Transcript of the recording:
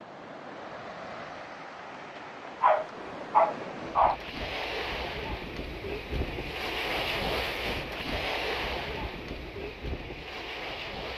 (no speech)